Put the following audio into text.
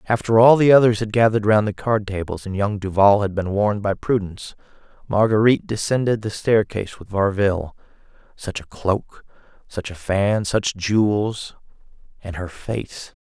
After all the others had gathered round the card tables and young Duval had been warned by Prudence, Marguerite descended the staircase with Varville. Such a cloak, such a fan, such jewels, and her face.